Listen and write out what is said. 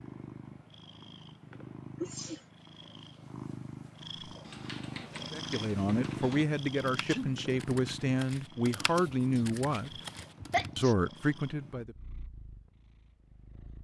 Speculate on it, for we had to get our ship in shape to withstand we hardly knew what. Resort frequented by the